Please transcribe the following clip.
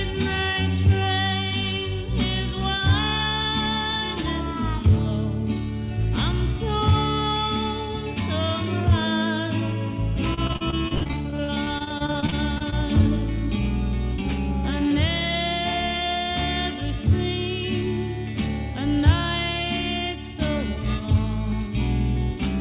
(no speech)